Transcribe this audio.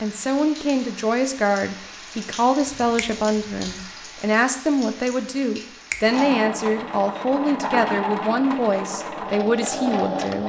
And so when he came to Joyous Gard, he called his fellowship unto him, and asked them what they would do. Then they answered all wholly together with one voice, they would as he would do.